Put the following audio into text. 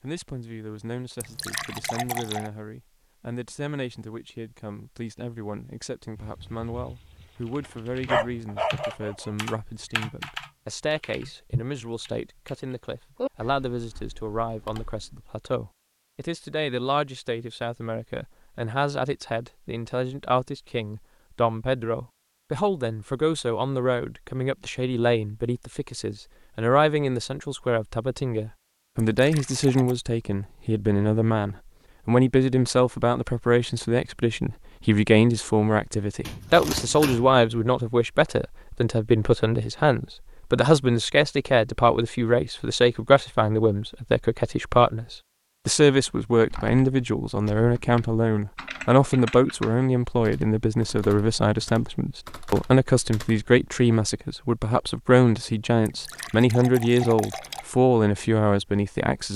From this point of view, there was no necessity to descend the river in a hurry, and the determination to which he had come pleased everyone, excepting perhaps Manuel, who would, for very good reasons, have preferred some rapid steamboat. A staircase, in a miserable state, cut in the cliff, allowed the visitors to arrive on the crest of the plateau. It is today the largest state of South America, and has at its head the intelligent artist king, Dom Pedro. Behold then Fragoso on the road, coming up the shady lane beneath the ficuses, and arriving in the central square of Tabatinga. From the day his decision was taken, he had been another man, and when he busied himself about the preparations for the expedition, he regained his former activity. Doubtless the soldiers' wives would not have wished better than to have been put under his hands, but the husbands scarcely cared to part with a few race for the sake of gratifying the whims of their coquettish partners. The service was worked by individuals on their own account alone, and often the boats were only employed in the business of the riverside establishments. People unaccustomed to these great tree massacres would perhaps have groaned to see giants, many 100 years old, fall in a few hours beneath the axes